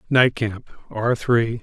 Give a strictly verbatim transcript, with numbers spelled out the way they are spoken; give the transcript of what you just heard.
Night Camp, R three,